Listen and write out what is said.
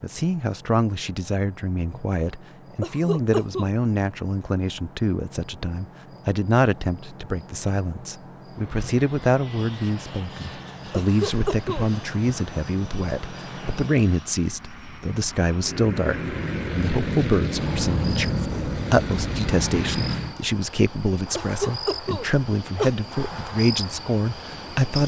But seeing how strongly she desired to remain quiet, and feeling that it was my own natural inclination too at such a time, I did not attempt to break the silence. We proceeded without a word being spoken. The leaves were thick upon the trees and heavy with wet, but the rain had ceased, though the sky was still dark, and the hopeful birds were singing cheerfully. Utmost detestation that she was capable of expressing, and trembling from head to foot with rage and scorn, I thought